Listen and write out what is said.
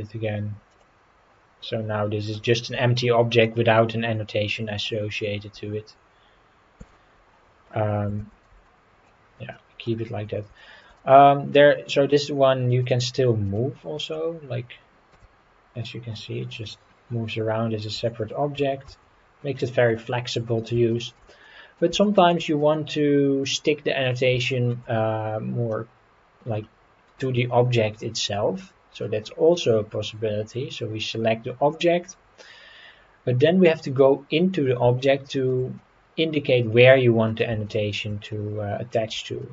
it again. So now this is just an empty object without an annotation associated to it. Yeah, keep it like that. So this one you can still move also, like as you can see, it just moves around as a separate object. Makes it very flexible to use. But sometimes you want to stick the annotation more like to the object itself. So that's also a possibility. So we select the object, but then we have to go into the object to indicate where you want the annotation to attach to.